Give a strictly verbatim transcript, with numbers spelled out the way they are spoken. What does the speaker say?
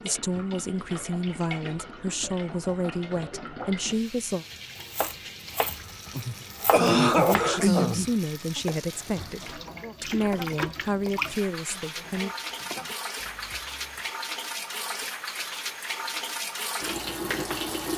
The storm was increasing in violence, her shawl was already wet, and she was off. She got sooner than she had expected. Marion hurried furiously, and